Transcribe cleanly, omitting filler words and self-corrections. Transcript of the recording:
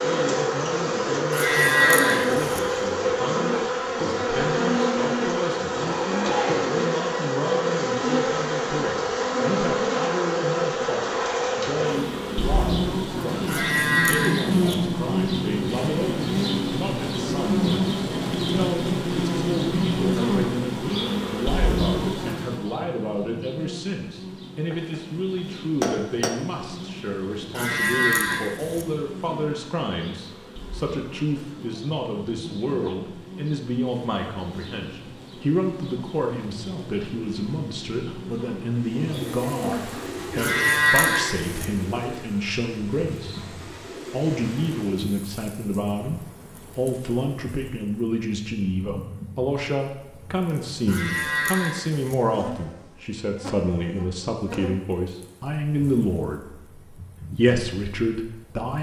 Ever since. And if it is really true that they must share responsibility for all their father's crimes, such a truth is not of this world and is beyond my comprehension. He wrote to the court himself that he was a monster, but that in the end God had vouchsafed him light and shown grace. All Geneva was in excitement about him, all philanthropic and religious Geneva. Alosha, come and see me more often, she said suddenly in a supplicating voice. I am in the Lord. Yes, Richard, thou